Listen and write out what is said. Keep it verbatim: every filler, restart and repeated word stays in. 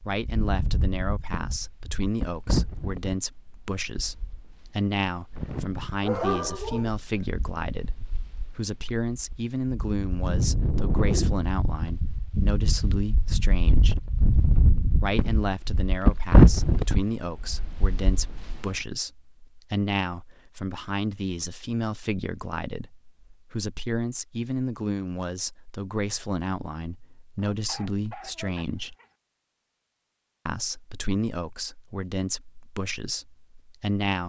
Right and left of the narrow pass, between the oaks, were dense bushes, and now from behind these a female figure glided, whose appearance even in the gloom was, though graceful in outline, noticeably strange. Right and left of the narrow pass, between the oaks, were dense bushes, and now from behind these a female figure glided, whose appearance even in the gloom was, though graceful in outline, noticeably strange. Between the oaks were dense bushes, and now